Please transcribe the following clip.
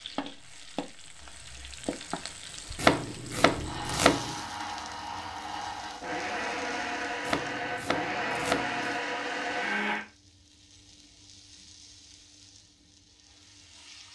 (no speech)